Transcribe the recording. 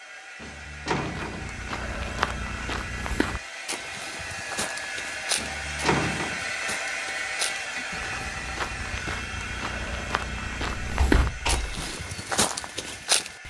(no speech)